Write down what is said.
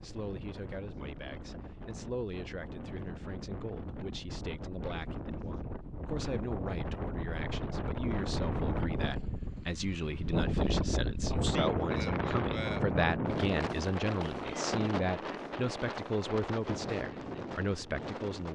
Slowly he took out his money bags, and slowly extracted 300 francs in gold, which he staked on the black and won. Of course I have no right to order your actions, but you yourself will agree that, as usually, he did not finish his sentence. Bout 1 is unbecoming, for that, again, is ungentlemanly, seeing that no spectacle is worth an open stare. Are no spectacles in the